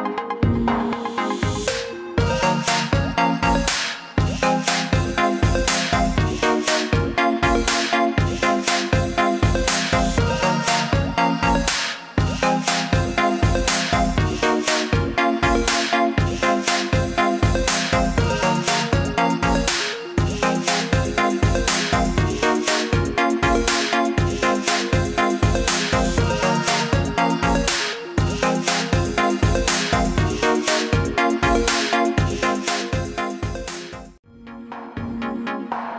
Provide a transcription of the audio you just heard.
(no speech)